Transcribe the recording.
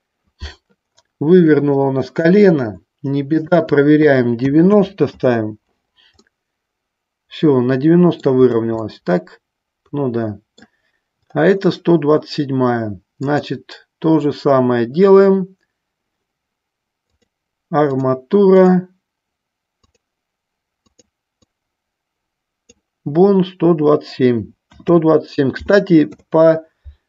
Вывернула у нас колено. Не беда, проверяем. 90 ставим. Все, на 90 выровнялась. Так? Ну да. А это 127. Значит, то же самое делаем. Арматура. Бон 127. 127. Кстати, по